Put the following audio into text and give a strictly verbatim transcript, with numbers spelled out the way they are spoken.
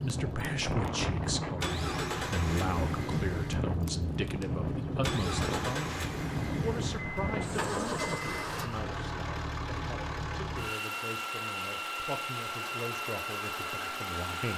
Mister Bashwood she exclaimed, in loud, clear tones indicative of the utmost delight. What a surprise to us! And I was like, that had a particularly graceful manner, plucking at his lace ruffle with the back of one hand.